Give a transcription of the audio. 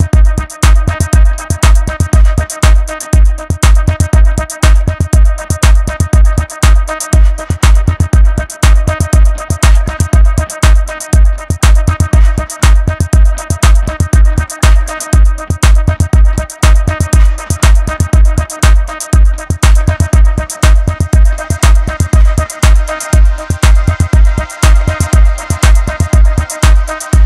(no speech)